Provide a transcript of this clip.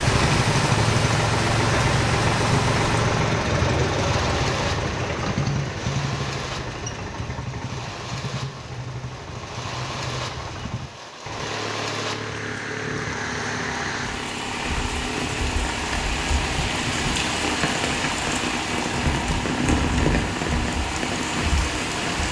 (no speech)